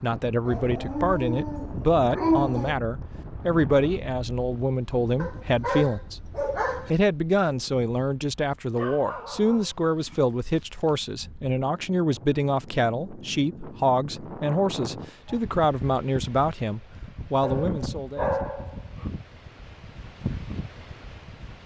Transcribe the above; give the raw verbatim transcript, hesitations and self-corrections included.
Not that everybody took part in it, but on the matter, everybody, as an old woman told him, had feelings. It had begun, so he learned, just after the war. Soon the square was filled with hitched horses, and an auctioneer was bidding off cattle, sheep, hogs, and horses to the crowd of mountaineers about him, while the women sold eggs.